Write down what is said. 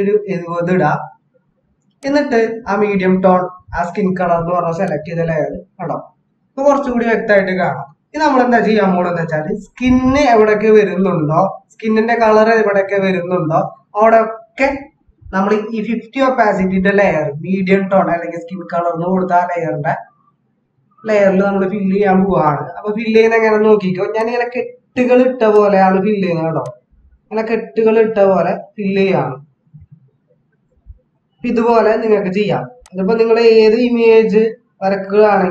ഇത് ഇടാം. എന്നിട്ട് ആ മീഡിയം ടോൺ ആ സ്കിൻ കളർ എന്ന് പറഞ്ഞാൽ സെലക്ട് ചെയ്ത ലെയർ കണ്ടോ, ഇപ്പൊ കുറച്ചുകൂടി വ്യക്തമായിട്ട് കാണാം. ഇത് നമ്മൾ എന്താ ചെയ്യാൻ പോകുന്നത് വെച്ചാൽ സ്കിന്ന് എവിടെയൊക്കെ വരുന്നുണ്ടോ, സ്കിന്നിന്റെ കളർ എവിടെയൊക്കെ വരുന്നുണ്ടോ അവിടെയൊക്കെ നമ്മൾ ഈ 50 ഒപ്പാസിറ്റിയുടെ ലെയർ മീഡിയം ടോൺ അല്ലെങ്കിൽ സ്കിൻ കളർ എന്ന് കൊടുത്ത ആ ലെയറിൽ നമ്മൾ ഫില്ല് ചെയ്യാൻ പോവാണ്. അപ്പൊ ഫില്ല് ചെയ്യുന്ന എങ്ങനെ നോക്കിക്കോ, ഞാൻ ഇങ്ങനെ കെട്ടുകൾ ഇട്ട പോലെയാണ് ഫില്ല് ചെയ്യുന്നത് കേട്ടോ. ഇങ്ങനെ കെട്ടുകൾ ഇട്ട പോലെ ഫില്ല് ചെയ്യാണ്. ഇതുപോലെ നിങ്ങൾക്ക് ചെയ്യാം. ഇതിപ്പോ നിങ്ങൾ ഏത് ഇമേജ് വരക്കുകയാണെങ്കിൽ